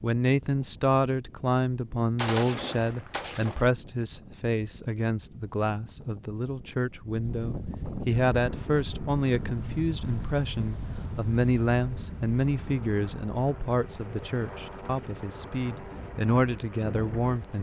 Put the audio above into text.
When Nathan Stoddard climbed upon the old shed and pressed his face against the glass of the little church window, he had at first only a confused impression of many lamps and many figures in all parts of the church, top of his speed, in order to gather warmth and